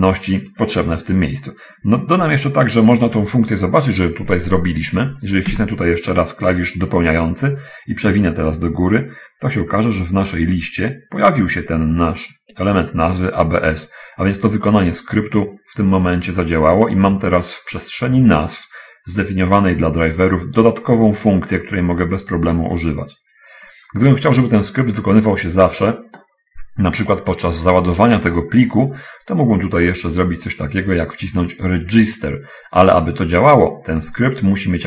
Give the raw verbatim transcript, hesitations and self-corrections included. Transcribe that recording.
potrzebne w tym miejscu. No, dodam jeszcze tak, że można tą funkcję zobaczyć, że tutaj zrobiliśmy. Jeżeli wcisnę tutaj jeszcze raz klawisz dopełniający i przewinę teraz do góry, to się okaże, że w naszej liście pojawił się ten nasz element nazwy A B S. A więc to wykonanie skryptu w tym momencie zadziałało i mam teraz w przestrzeni nazw zdefiniowanej dla driverów dodatkową funkcję, której mogę bez problemu używać. Gdybym chciał, żeby ten skrypt wykonywał się zawsze, na przykład podczas załadowania tego pliku, to mógłbym tutaj jeszcze zrobić coś takiego, jak wcisnąć register, ale aby to działało, ten skrypt musi mieć